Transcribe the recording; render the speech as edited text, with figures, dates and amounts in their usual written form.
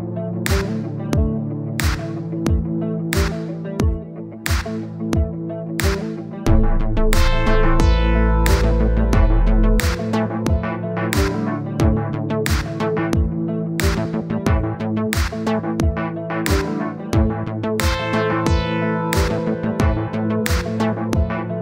(no speech)